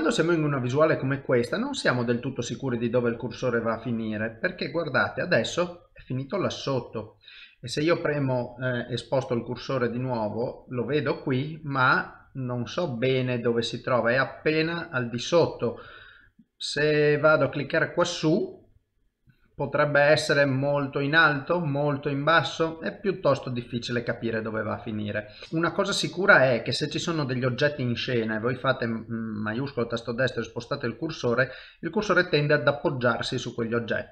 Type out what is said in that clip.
Quando siamo in una visuale come questa non siamo del tutto sicuri di dove il cursore va a finire, perché guardate, adesso è finito là sotto e se io premo e sposto il cursore di nuovo lo vedo qui, ma non so bene dove si trova, è appena al di sotto. Se vado a cliccare qua su potrebbe essere molto in alto, molto in basso, è piuttosto difficile capire dove va a finire. Una cosa sicura è che se ci sono degli oggetti in scena e voi fate maiuscolo tasto destro e spostate il cursore tende ad appoggiarsi su quegli oggetti.